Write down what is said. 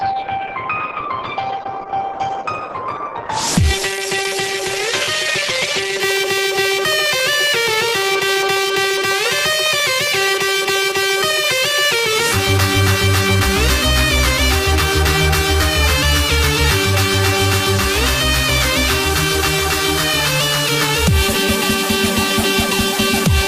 (no speech)